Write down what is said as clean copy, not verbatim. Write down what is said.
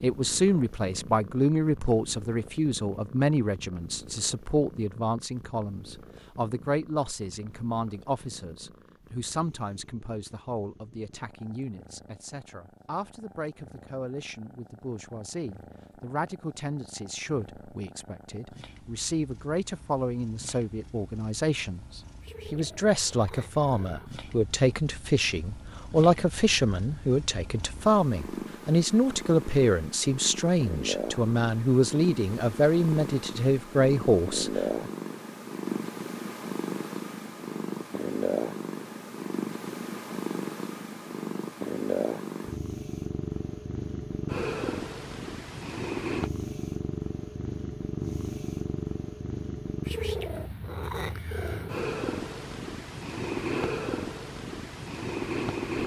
It was soon replaced by gloomy reports of the refusal of many regiments to support the advancing columns, of the great losses in commanding officers, who sometimes composed the whole of the attacking units, etc. After the break of the coalition with the bourgeoisie, the radical tendencies should, we expected, receive a greater following in the Soviet organizations. He was dressed like a farmer who had taken to fishing, or like a fisherman who had taken to farming, and his nautical appearance seemed strange to a man who was leading a very meditative grey horse.